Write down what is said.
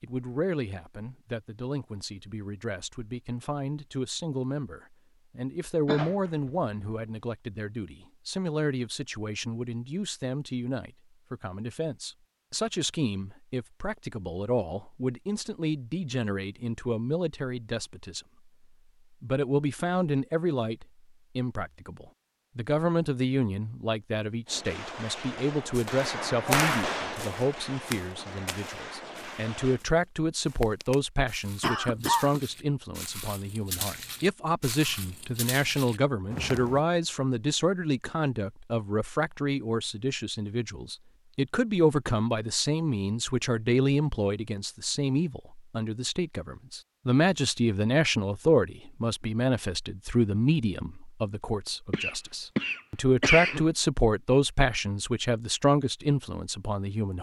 It would rarely happen that the delinquency to be redressed would be confined to a single member, and if there were more than one who had neglected their duty, similarity of situation would induce them to unite for common defense. Such a scheme, if practicable at all, would instantly degenerate into a military despotism. But it will be found in every light impracticable. The government of the Union, like that of each state, must be able to address itself immediately to the hopes and fears of individuals, and to attract to its support those passions which have the strongest influence upon the human heart. If opposition to the national government should arise from the disorderly conduct of refractory or seditious individuals, it could be overcome by the same means which are daily employed against the same evil under the state governments. The majesty of the national authority must be manifested through the medium of the courts of justice, to attract to its support those passions which have the strongest influence upon the human heart.